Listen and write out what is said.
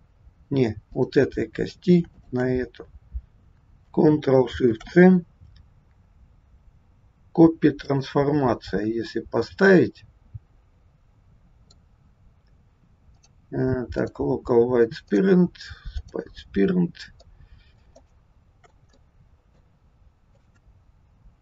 не вот этой кости на эту. Ctrl-Shift-C. Копия трансформация. Если поставить. Так, Local White Parent.